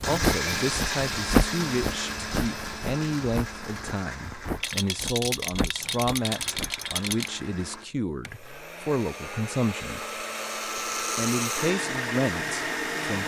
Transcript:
Also, this type is too rich to keep any length of time and is sold on the straw mat on which it is cured for local consumption. And in case of rennet, from